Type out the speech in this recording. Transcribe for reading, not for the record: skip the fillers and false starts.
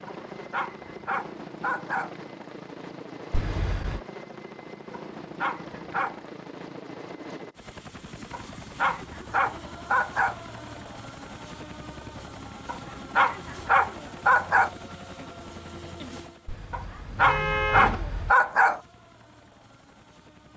(no speech)